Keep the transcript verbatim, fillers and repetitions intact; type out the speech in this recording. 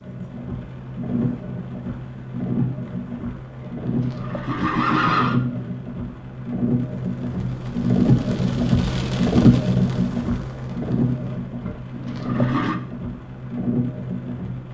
(no speech)